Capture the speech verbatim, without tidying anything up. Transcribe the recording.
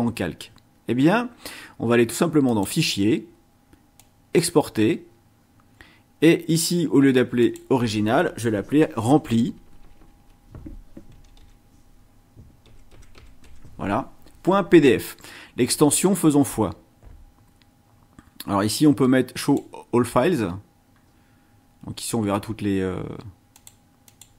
en calque? Eh bien, on va aller tout simplement dans Fichier, Exporter, et ici, au lieu d'appeler Original, je vais l'appeler Rempli. Voilà, .P D F. L'extension faisons foi. Alors ici, on peut mettre Show All Files. Donc ici, on verra toutes les, euh,